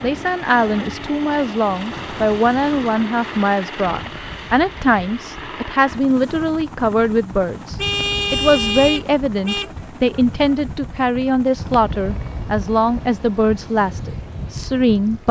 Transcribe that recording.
Laysan Island is 2 miles long by 1½ miles broad, and at times it has been literally covered with birds. It was very evident they intended to carry on their slaughter as long as the birds lasted. Serene